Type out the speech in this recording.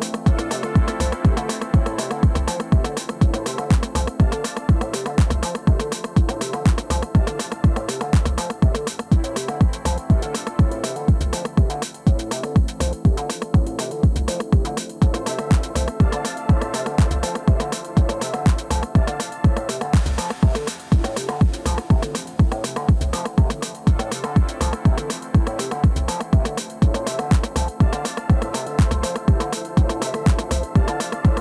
(no speech)